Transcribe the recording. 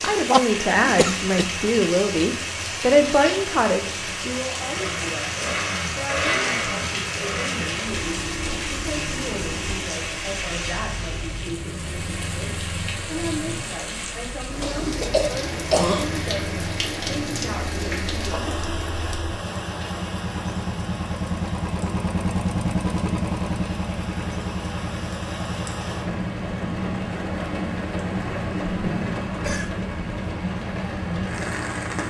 I'd have only to add my dear Wilby that at Barton Cottage we will always be our